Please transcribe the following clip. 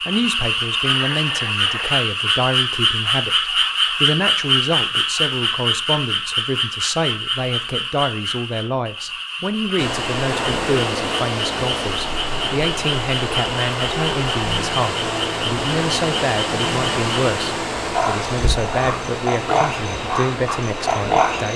A newspaper has been lamenting the decay of the diary-keeping habit, with a natural result that several correspondents have written to say that they have kept diaries all their lives. When he reads of the notable doings of famous golfers, the 18-handicapped man has no envy in his heart. It is never so bad that it might have been worse. It is never so bad that we are confident of doing better next time.